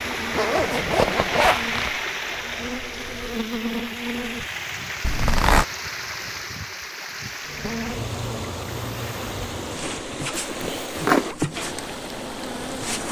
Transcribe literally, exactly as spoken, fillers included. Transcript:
(no speech)